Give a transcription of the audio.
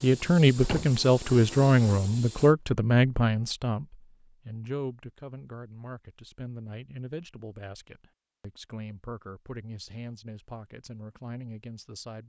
The attorney betook himself to his drawing-room, the clerk to the Magpie and Stump, and Job to Covent Garden Market to spend the night in a vegetable basket," exclaimed Perker, putting his hands in his pockets and reclining against the sideboard.